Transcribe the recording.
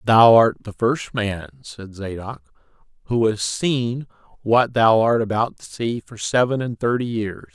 Thou art the first man, said Zadok, who has seen what thou art about to see for 37 years.